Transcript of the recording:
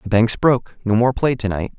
Bank's broke. No more play tonight.